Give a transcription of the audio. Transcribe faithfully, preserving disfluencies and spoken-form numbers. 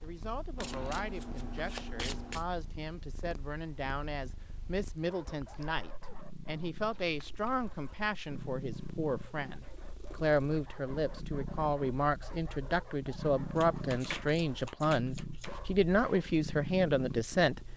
The result of a variety of conjectures caused him to set Vernon down as Miss Middleton's knight, and he felt a strong compassion for his poor friend. Clara moved her lips to recall remarks introductory to so abrupt and strange a plunge. She did not refuse her hand on the descent.